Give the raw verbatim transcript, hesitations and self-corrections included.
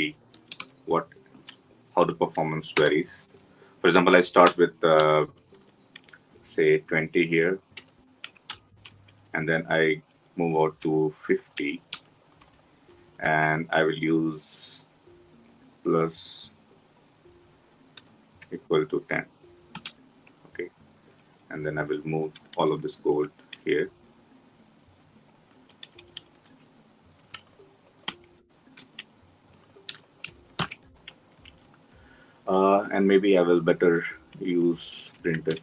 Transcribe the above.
what how the performance varies. For example, I start with uh, say twenty here, and then I move out to fifty, and I will use plus equal to ten. Okay, and then I will move all of this gold here. Uh, and maybe I will better use printed